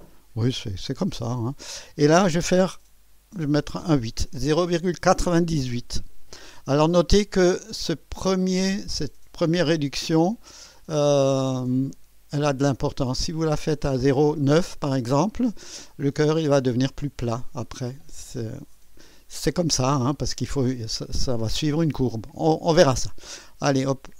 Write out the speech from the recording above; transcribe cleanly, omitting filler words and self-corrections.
Oui, c'est comme ça. Hein. Et là, je vais mettre un 8, 0,98. Alors, notez que cette première réduction, elle a de l'importance. Si vous la faites à 0,9 par exemple, le cœur il va devenir plus plat après. C'est comme ça, hein, parce qu'il faut, ça va suivre une courbe. On verra ça. Allez, hop.